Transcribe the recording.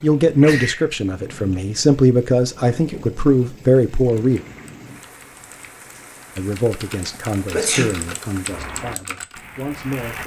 You'll get no description of it from me, simply because I think it would prove very poor reading. I revolt against Conway's tyranny, unjustifiable. Once more...